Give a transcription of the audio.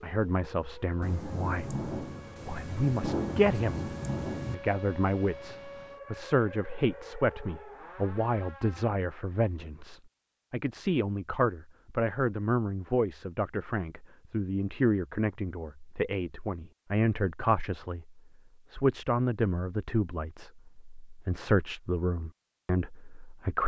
I heard myself stammering, "Why, we must get him." I gathered my wits. A surge of hate swept me, a wild desire for vengeance. I could see only Carter, but I heard the murmuring voice of Dr. Frank through the interior connecting door to A20. I entered cautiously, switched on the dimmer of the tube lights, and searched the room. And I